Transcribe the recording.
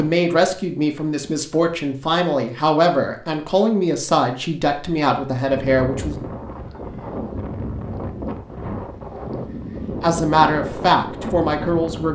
The maid rescued me from this misfortune finally, however, and calling me aside, she decked me out with a head of hair which was... As a matter of fact, for my curls were